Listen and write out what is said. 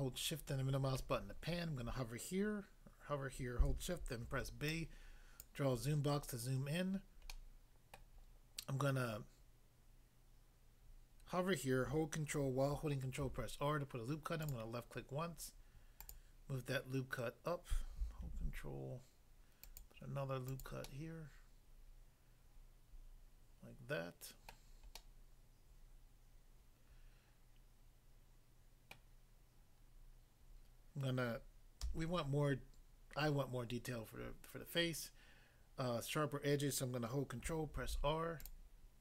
Hold Shift and the middle mouse button to pan. I'm going to hover here, hold Shift, then press B. Draw a zoom box to zoom in. I'm going to hover here, hold Control, while holding Control, press R to put a loop cut. I'm going to left click once, move that loop cut up, hold Control, put another loop cut here, like that. I want more detail for the face, sharper edges, so I'm gonna hold Control, press R,